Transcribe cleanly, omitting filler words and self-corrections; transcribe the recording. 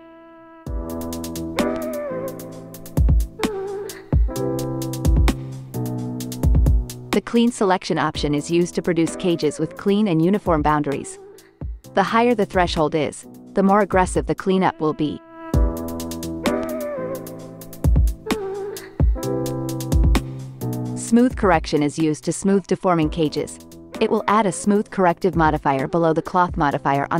The clean selection option is used to produce cages with clean and uniform boundaries. The higher the threshold is, the more aggressive the cleanup will be. Smooth correction is used to smooth deforming cages. It will add a smooth corrective modifier below the cloth modifier on